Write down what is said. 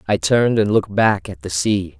I turned and looked back at the sea.